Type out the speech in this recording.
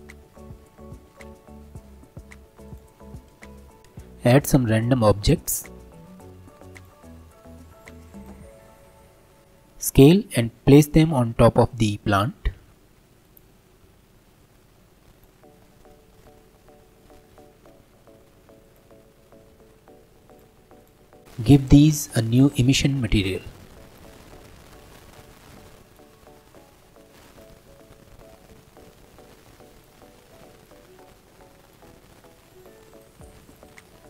Add some random objects. Scale and place them on top of the plant. Give these a new emission material.